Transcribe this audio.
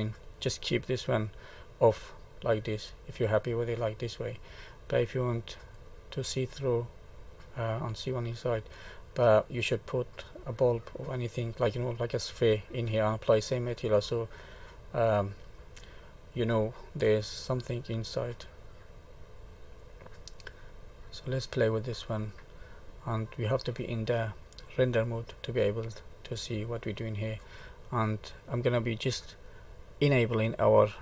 just keep this one off like this if you're happy with it like this way. But if you want to see through and see on inside, but you should put a bulb or anything like, you know, like a sphere in here and apply same material, so you know there's something inside. So let's play with this one, and we have to be in the render mode to be able to see what we're doing here. And I'm gonna be just enabling our